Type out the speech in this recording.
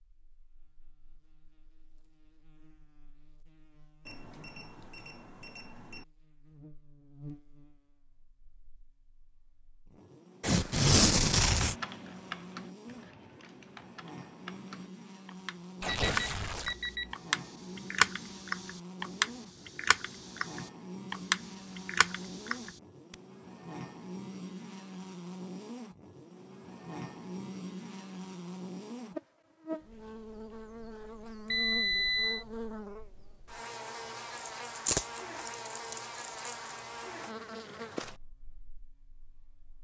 (no speech)